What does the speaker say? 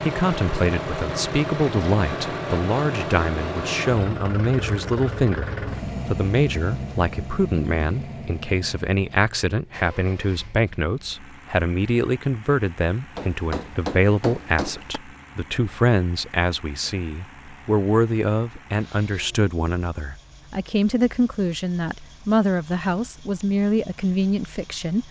He contemplated with unspeakable delight the large diamond which shone on the Major's little finger. For the Major, like a prudent man, in case of any accident happening to his banknotes, had immediately converted them into an available asset. The two friends, as we see, were worthy of and understood one another. I came to the conclusion that Mother of the House was merely a convenient fiction